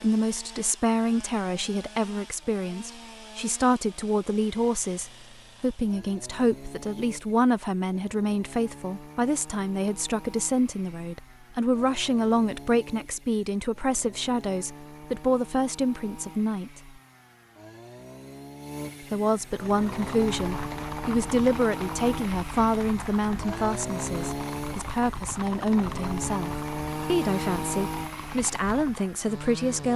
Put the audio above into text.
In the most despairing terror she had ever experienced, she started toward the lead horses, hoping against hope that at least one of her men had remained faithful. By this time they had struck a descent in the road, and were rushing along at breakneck speed into oppressive shadows that bore the first imprints of night. There was but one conclusion. He was deliberately taking her farther into the mountain fastnesses, his purpose known only to himself. Indeed, I fancy. Mr. Allen thinks her the prettiest girl